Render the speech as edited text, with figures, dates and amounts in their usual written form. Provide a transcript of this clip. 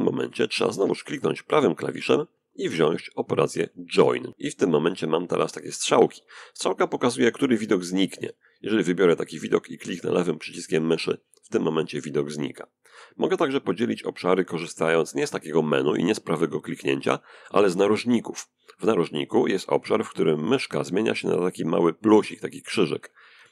W tym momencie trzeba znowuż kliknąć prawym klawiszem i wziąć operację Join. I w tym momencie mam teraz takie strzałki. Strzałka pokazuje, który widok zniknie. Jeżeli wybiorę taki widok i kliknę lewym przyciskiem myszy, w tym momencie widok znika. Mogę także podzielić obszary, korzystając nie z takiego menu i nie z prawego kliknięcia, ale z narożników. W narożniku jest obszar, w którym myszka zmienia się na taki mały plusik, taki krzyżyk.